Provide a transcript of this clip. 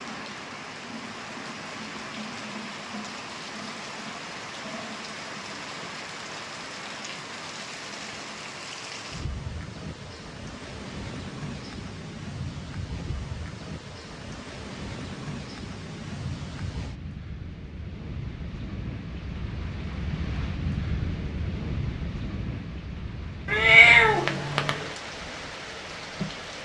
(no speech)